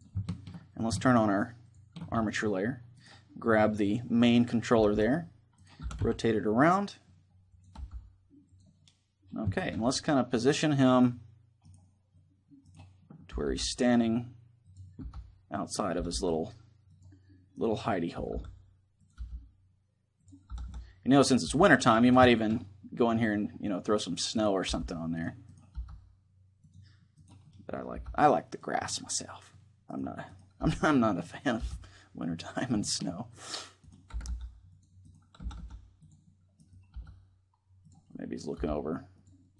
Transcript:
And let's turn on our armature layer. Grab the main controller there, rotate it around. Okay, and let's kind of position him to where he's standing outside of his little hidey hole. You know, since it's wintertime, you might even go in here and, you know, throw some snow or something on there. But I like the grass myself. I'm not a fan of wintertime and snow. Maybe he's looking over